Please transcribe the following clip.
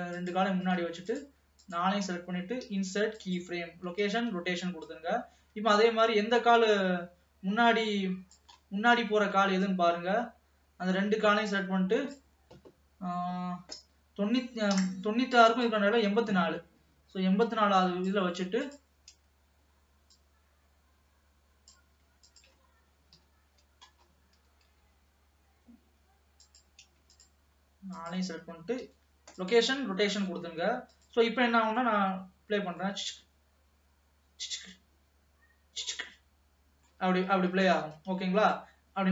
2 காலம் முன்னாடி வச்சுட்டு 4ஐயும் செலக்ட் பண்ணிட்டு insert key frame location rotation கொடுத்துருங்க. இப்போ அதே மாதிரி எந்த கால் முன்னாடி போற கால் எதுன்னு பாருங்க. அந்த 2 காலையும் செலக்ட் பண்ணிட்டு 96க்கும் இதுக்கான 84. ஸோ 84வது இதில் வச்சுட்டு நாளையும் செலக்ட் பண்ணிட்டு லொகேஷன் ரொட்டேஷன் கொடுத்துருங்க. ஸோ இப்போ என்ன ஆகும்னா நான் ப்ளே பண்றேன். அப்படி ப்ளே ஆகும். ஓகேங்களா?